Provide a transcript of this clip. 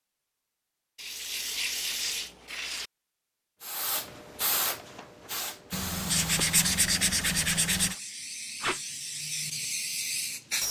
(no speech)